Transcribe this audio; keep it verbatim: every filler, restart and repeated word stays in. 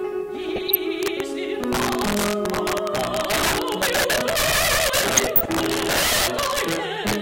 (no speech)